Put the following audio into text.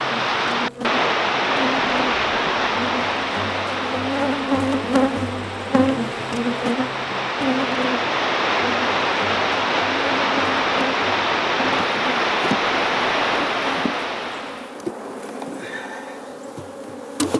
(no speech)